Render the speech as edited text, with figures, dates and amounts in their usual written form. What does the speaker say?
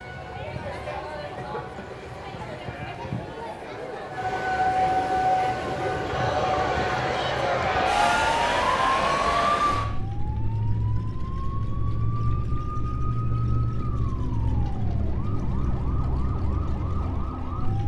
(no speech)